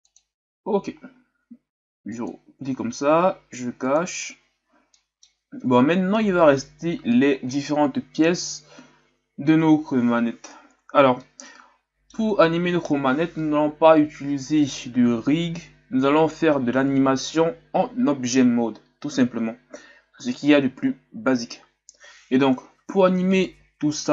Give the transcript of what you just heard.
Ok. Je dis comme ça, je cache. Bon, maintenant il va rester les différentes pièces de notre manette. Alors, pour animer notre manette, nous n'allons pas utiliser de rig, nous allons faire de l'animation en objet mode, tout simplement. Ce qu'il y a de plus basique. Et donc, pour animer tout ça,